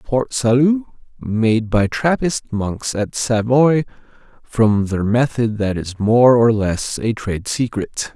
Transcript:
Port-Salut, made by Trappist monks at Savoy from their method that is more or less a trade secret.